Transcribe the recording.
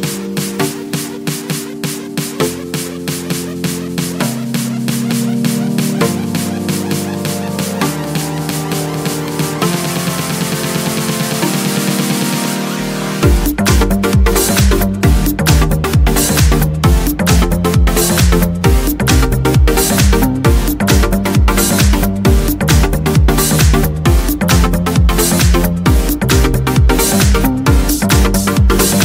(no speech)